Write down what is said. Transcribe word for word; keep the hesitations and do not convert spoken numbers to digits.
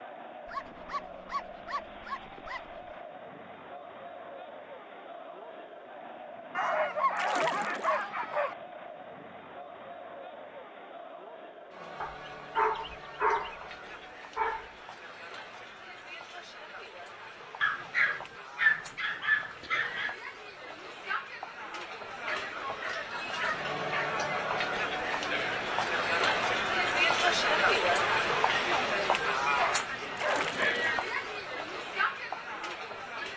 (no speech)